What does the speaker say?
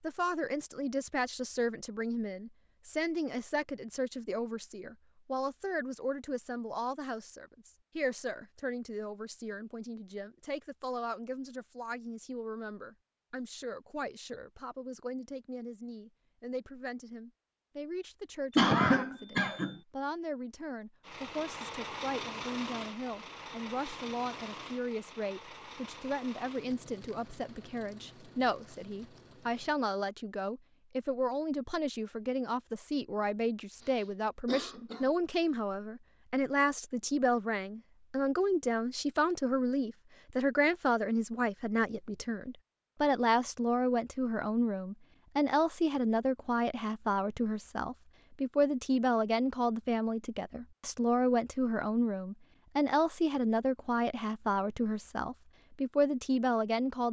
The father instantly dispatched a servant to bring him in, sending a second in search of the overseer, while a third was ordered to assemble all the house servants. "Here, sir," turning to the overseer and pointing to Jim, "take the fellow out and give him such a flogging as he will remember. I'm sure, quite sure, Papa was going to take me on his knee, and they prevented him." They reached the church without accident, but on their return the horses took fright while going down a hill, and rushed along at a furious rate, which threatened every instant to upset the carriage. "No," said he, "I shall not let you go, if it were only to punish you for getting off the seat where I bade you stay without permission." No one came, however, and at last the tea bell rang, and on going down she found to her relief that her grandfather and his wife had not yet returned. But at last Laura went to her own room, and Elsie had another quiet half-hour to herself before the tea bell again called the family together. Laura went to her own room, and Elsie had another quiet half-hour to herself before the tea bell again called